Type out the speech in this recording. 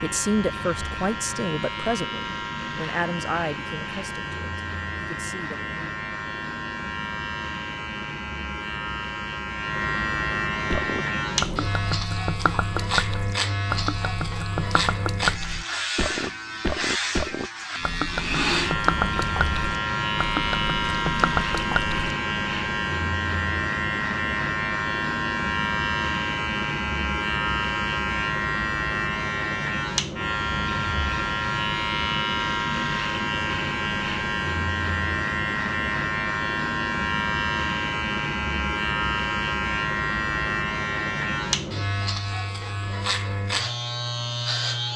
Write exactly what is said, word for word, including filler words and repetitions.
It seemed at first quite still, but presently, when Adam's eye became accustomed to it, he could see that it